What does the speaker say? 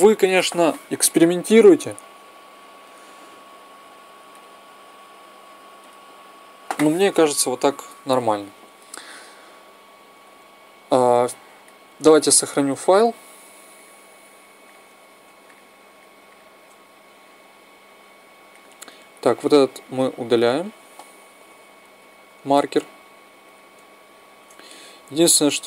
Вы, конечно, экспериментируйте. Но мне кажется, вот так нормально. Давайте сохраню файл. Так, вот этот мы удаляем. Маркер. Единственное, что